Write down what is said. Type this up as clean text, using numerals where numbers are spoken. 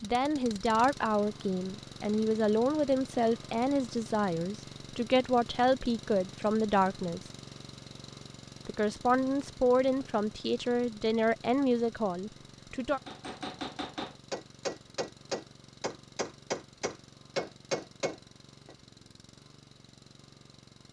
Then his dark hour came, and he was alone with himself and his desires to get what help he could from the darkness. The correspondents poured in from theatre, dinner, and music hall to talk.